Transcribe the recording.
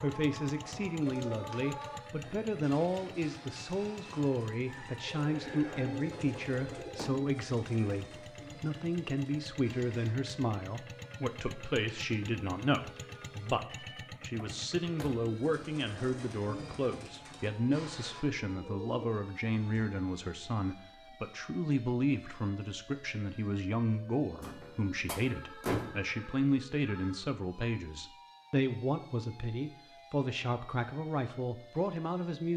Her face is exceedingly lovely, but better than all is the soul's glory that shines through every feature so exultingly. Nothing can be sweeter than her smile. What took place she did not know, but she was sitting below working and heard the door close. She had no suspicion that the lover of Jane Reardon was her son, but truly believed from the description that he was young Gore, whom she hated, as she plainly stated in several pages. What was a pity, for the sharp crack of a rifle brought him out of his musing.